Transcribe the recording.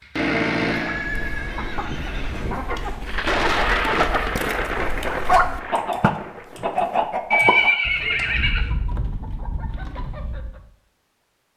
(no speech)